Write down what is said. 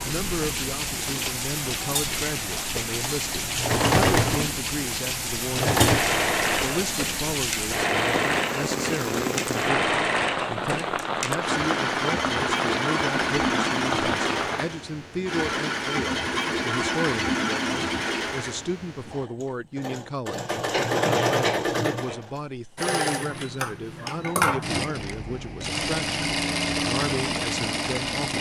A number of the officers and men were college graduates when they enlisted. Others gained degrees after the war ended. The list which follows is not necessarily incomplete. In fact, an absolutely correct list was no doubt witnessed in the past. Adjutant Theodore F. Vail, the historian of the war, was a student before the war at Union College. It was a body thoroughly representative not only of the Army, of which it was a fraction, the Army as has been often